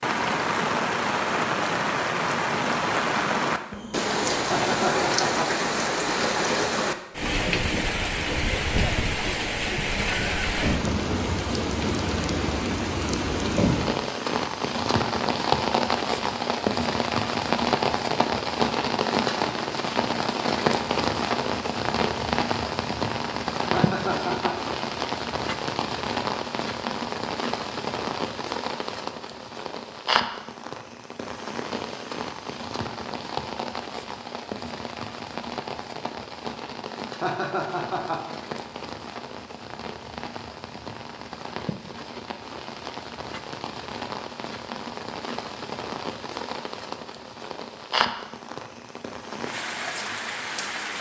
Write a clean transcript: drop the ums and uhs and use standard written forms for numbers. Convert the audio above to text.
(no speech)